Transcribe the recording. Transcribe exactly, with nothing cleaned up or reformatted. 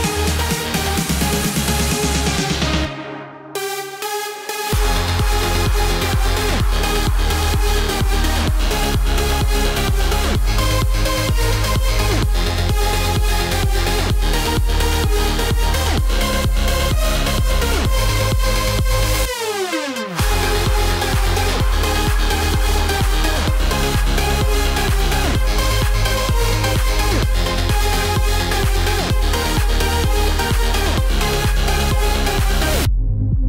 (no speech)